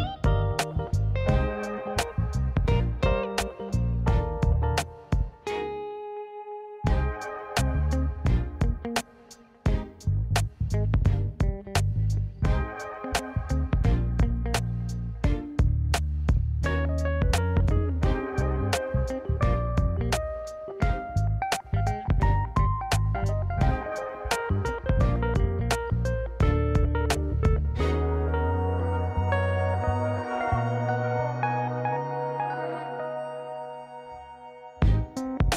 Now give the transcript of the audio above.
(no speech)